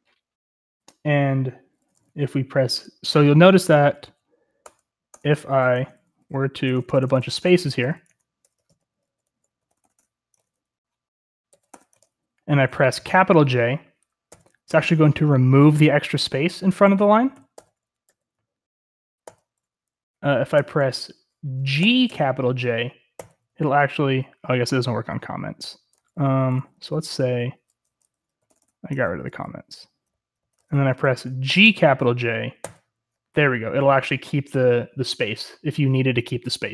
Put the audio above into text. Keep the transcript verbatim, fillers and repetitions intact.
And if we press, so you'll notice that if I were to put a bunch of spaces here, and I press capital J, it's actually going to remove the extra space in front of the line. Uh, if I press G capital J, it'll actually, oh, I guess it doesn't work on comments. Um, so let's say I got rid of the comments. And then I press G capital J. There we go. It'll actually keep the, the space if you needed to keep the space.